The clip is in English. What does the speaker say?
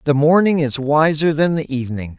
The morning is wiser than the evening.